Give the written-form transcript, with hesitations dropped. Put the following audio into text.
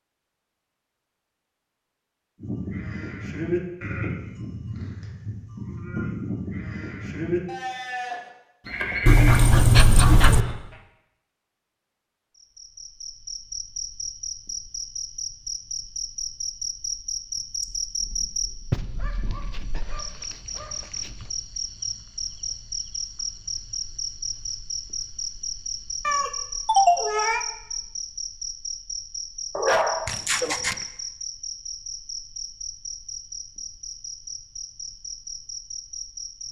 (no speech)